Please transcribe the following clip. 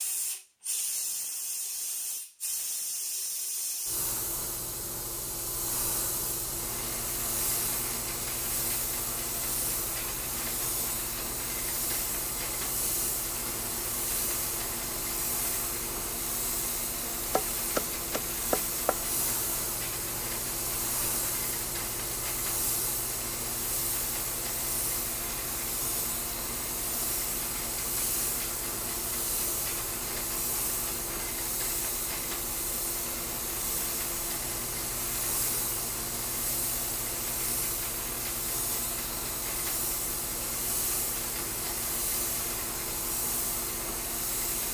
(no speech)